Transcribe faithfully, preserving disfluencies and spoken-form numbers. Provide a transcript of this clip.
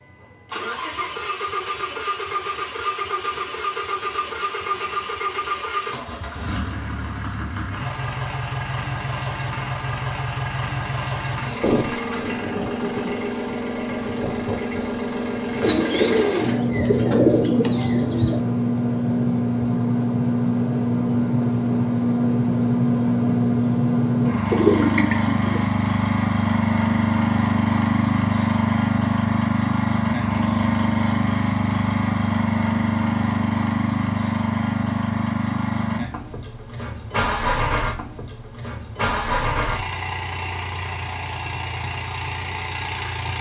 (no speech)